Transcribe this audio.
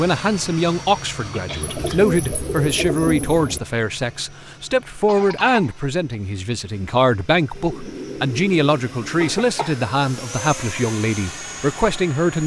when a handsome young Oxford graduate, noted for his chivalry towards the fair sex, stepped forward and, presenting his visiting card, bank book and genealogical tree, solicited the hand of the hapless young lady, requesting her to